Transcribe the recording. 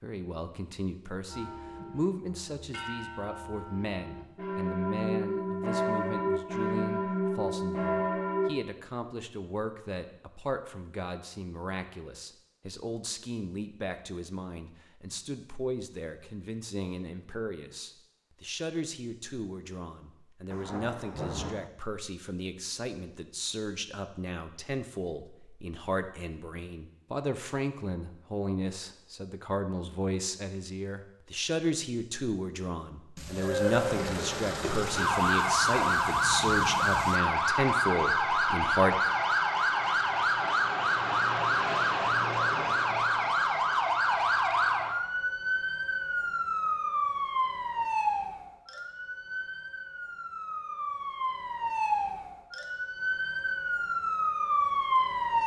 Very well, continued Percy. Movements such as these brought forth men, and the man of this movement was Julian Felsenburgh. He had accomplished a work that, apart from God, seemed miraculous. His old scheme leaped back to his mind and stood poised there, convincing and imperious. The shutters here too were drawn, and there was nothing to distract Percy from the excitement that surged up now tenfold in heart and brain. "Father Franklin, Holiness," said the cardinal's voice at his ear. The shutters here too were drawn, and there was nothing to distract Percy from the excitement that surged up now tenfold in heart.